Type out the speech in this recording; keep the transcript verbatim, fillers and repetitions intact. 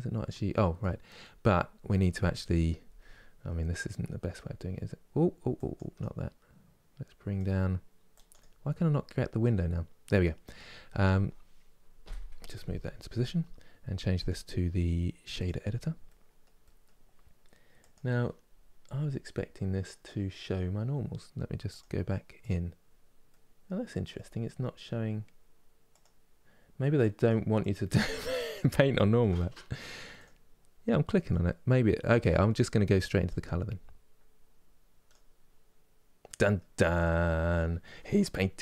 Is it not actually? Oh, right. But we need to actually, I mean, this isn't the best way of doing it, is it? Oh, oh, oh, oh, not that. Let's bring down, why can I not get the window now? There we go. Um, just move that into position and change this to the shader editor. Now, I was expecting this to show my normals. Let me just go back in. Oh, that's interesting. It's not showing. Maybe they don't want you to do paint on normal maps. Yeah, I'm clicking on it. Maybe. It, okay, I'm just going to go straight into the color then. Dun dun. He's painting.